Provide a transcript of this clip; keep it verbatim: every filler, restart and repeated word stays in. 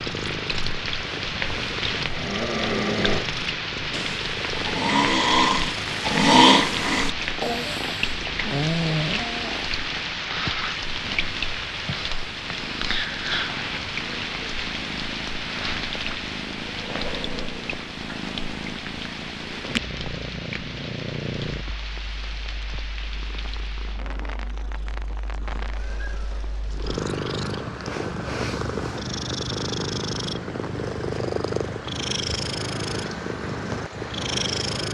(no speech)